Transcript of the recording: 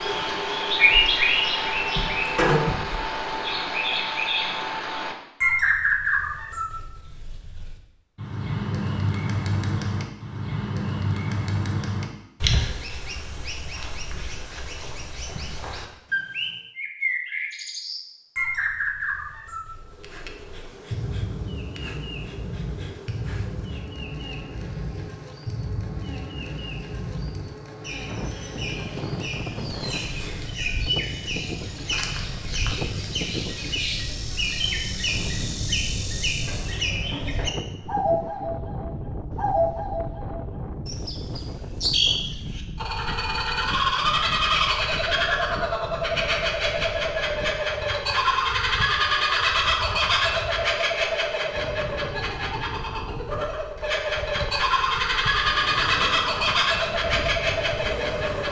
(no speech)